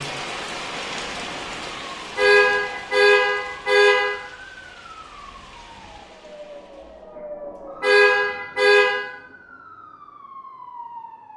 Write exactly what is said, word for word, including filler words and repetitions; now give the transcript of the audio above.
(no speech)